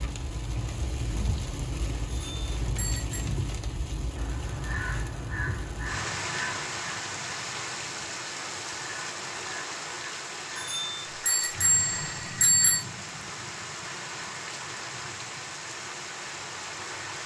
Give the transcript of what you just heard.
(no speech)